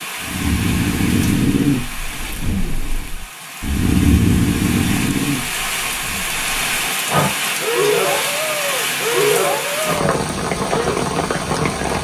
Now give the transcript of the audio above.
(no speech)